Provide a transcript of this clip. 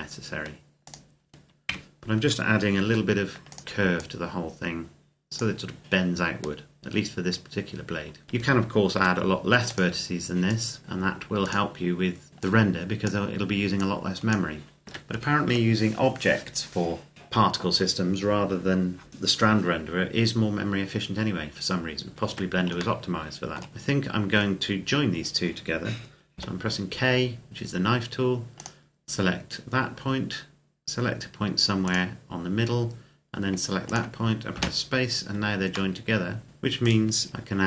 necessary. But I'm just adding a little bit of curve to the whole thing so that it sort of bends outward, at least for this particular blade. You can of course add a lot less vertices than this, and that will help you with the render because it'll be using a lot less memory. But apparently using objects for particle systems rather than the strand renderer is more memory efficient anyway for some reason. Possibly Blender was optimized for that. I think I'm going to join these two together. So I'm pressing K, which is the knife tool, select that point, select a point somewhere on the middle, and then select that point and press space, and now they're joined together, which means I can